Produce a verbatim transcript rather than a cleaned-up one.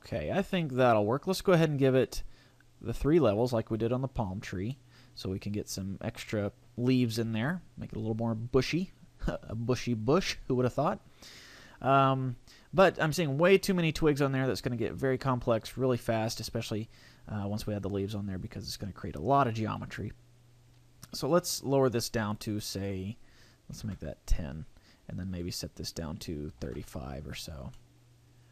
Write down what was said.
Okay, I think that'll work. Let's go ahead and give it the three levels like we did on the palm tree, so we can get some extra leaves in there, make it a little more bushy. A bushy bush, who would have thought? Um, but I'm seeing way too many twigs on there. That's going to get very complex really fast, especially uh, once we add the leaves on there, because it's going to create a lot of geometry. So let's lower this down to, say, let's make that ten, and then maybe set this down to thirty-five or so.